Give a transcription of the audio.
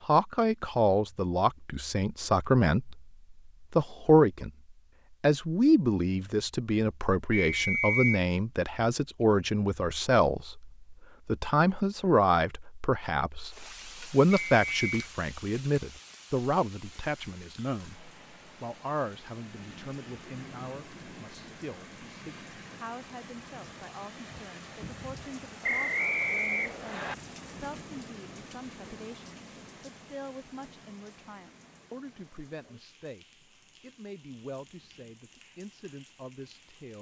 Hawkeye calls the Lac du Saint-Sacrement the Horican, as we believe this to be an appropriation of the name that has its origin with ourselves. The time has arrived, perhaps, when the fact should be frankly admitted. The route of the detachment is known, while ours, having been determined within an hour, must still be secret. How it had been felt by all concerned that the fortunes of the small house were in the ascendant, felt indeed with some trepidation, but still with much inward triumph. In order to prevent mistake, it may be well to say that the incidents of this tale